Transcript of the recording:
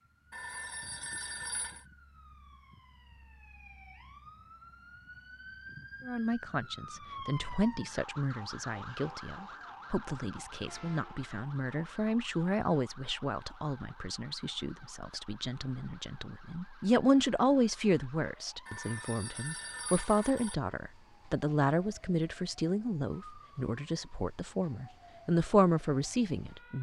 On my conscience than 20 such murders as I am guilty of. Hope the lady's case will not be found murder, for I am sure I always wish well to all my prisoners who shew themselves to be gentlemen or gentlewomen. Yet one should always fear the worst, as informed him, were father and daughter, that the latter was committed for stealing a loaf in order to support the former, and the former for receiving it